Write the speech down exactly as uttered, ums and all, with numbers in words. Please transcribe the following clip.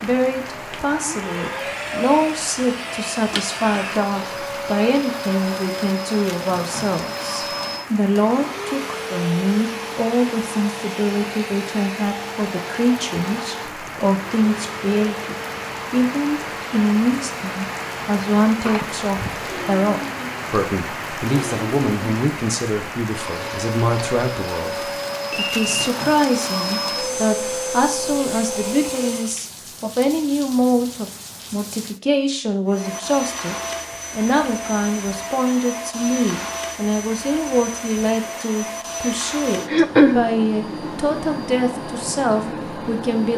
Buried, possibly. No seek to satisfy God by anything we can do of ourselves. The Lord took from me all the sensibility which I had for the creatures or things created, even in an instant, as one takes off a rock. Burton believes that a woman whom we consider beautiful is admired throughout the world. It is surprising that as soon as the bitterness of any new mode of mortification was exhausted, another kind was pointed to me, and I was inwardly led to pursue it. By a total death to self, we can be